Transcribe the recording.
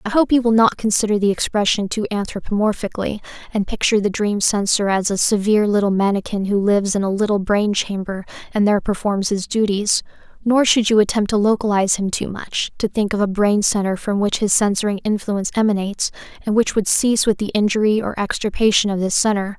I hope you will not consider the expression too anthropomorphically and picture the dream censor as a severe little mannequin who lives in a little brain chamber and there performs his duties. Nor should you attempt to localize him too much, to think of a brain center from which his censoring influence emanates, and which would cease with the injury or extirpation of this center.